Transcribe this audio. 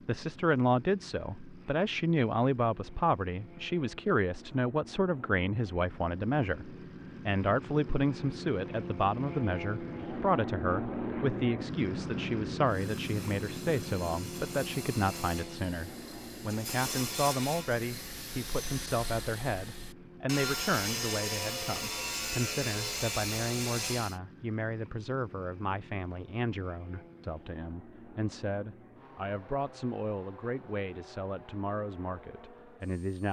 The sister-in-law did so, but as she knew Ali Baba's poverty, she was curious to know what sort of grain his wife wanted to measure, and artfully putting some suet at the bottom of the measure, brought it to her, with the excuse that she was sorry that she had made her stay so long, but that she could not find it sooner. When the captain saw them all ready, he put himself at their head, and they returned the way they had come. Consider that by marrying Morgiana, you marry the preserver of my family and your own, himself to him, and said, I have brought some oil a great way to sell at tomorrow's market, and it is now